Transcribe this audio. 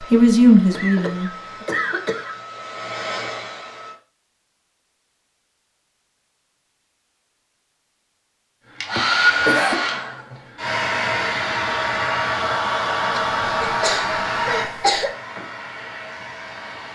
He resumed his reading.